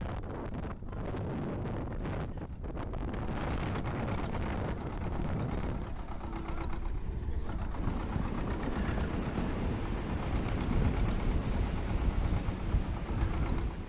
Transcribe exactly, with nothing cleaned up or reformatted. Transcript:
(no speech)